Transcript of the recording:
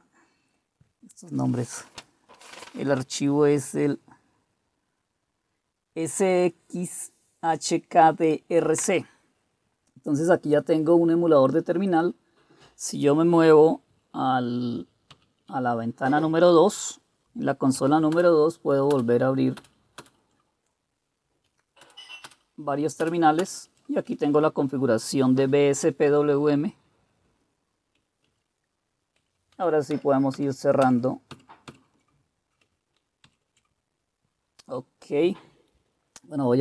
estos nombres. El archivo es el SXHKDRC. Entonces aquí ya tengo un emulador de terminal. Si yo me muevo a la ventana número 2, en la consola número 2 puedo volver a abrir varios terminales. Y aquí tengo la configuración de BSPWM. Ahora sí podemos ir cerrando. Ok. Bueno, voy